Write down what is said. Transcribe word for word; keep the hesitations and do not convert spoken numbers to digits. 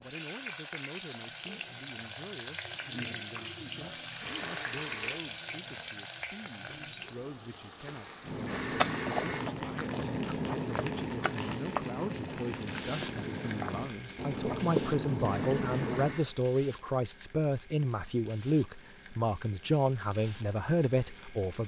But in order that the motor may cease to be injurious to the indentation, we must build roads suited to its speed, roads which you cannot no clouds of poisonous dust coming from your lungs. I took my prison Bible and read the story of Christ's birth in Matthew and Luke, Mark and John having never heard of it or forgotten.